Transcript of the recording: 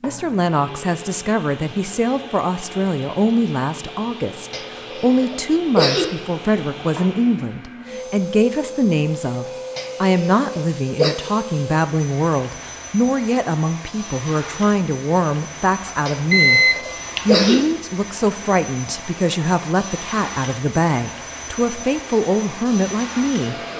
Mr. Lennox has discovered that he sailed for Australia only last August, only 2 months before Frederick was in England, and gave us the names of, I am not living in a talking, babbling world, nor yet among people who are trying to worm facts out of me. You needn't look so frightened because you have let the cat out of the bag to a faithful old hermit like me.